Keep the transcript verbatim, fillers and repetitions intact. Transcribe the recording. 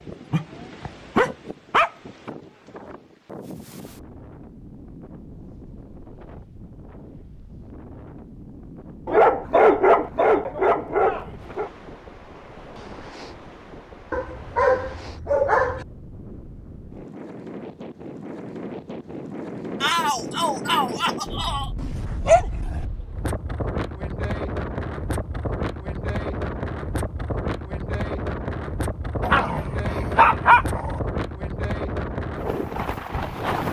Oh, oh, oh, oh.